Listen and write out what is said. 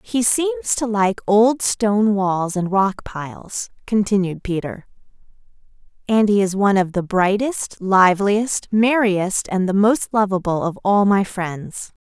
He seems to like old stone walls and rock piles, continued Peter. And he is one of the brightest, liveliest, merriest, and the most lovable of all my friends.